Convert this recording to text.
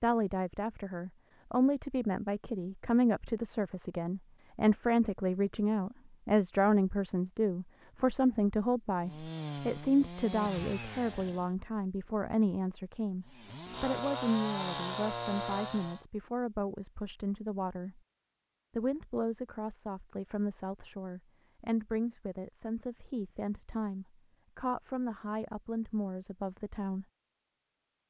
Dolly dived after her, only to be met by Kitty coming up to the surface again, and frantically reaching out, as drowning persons do, for something to hold by. It seemed to Dolly a terribly long time before any answer came, but it was in reality less than 5 minutes before a boat was pushed into the water. The wind blows across softly from the south shore, and brings with it scents of heath and thyme, caught from the high upland moors above the town.